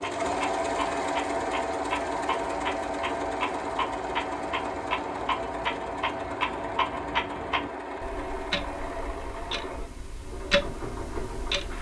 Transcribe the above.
(no speech)